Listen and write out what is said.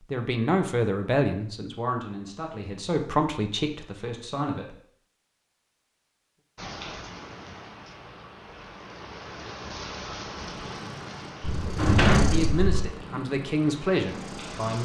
There had been no further rebellion since Warrington and Stuteley had so promptly checked the first sign of it. He administered under the King's pleasure by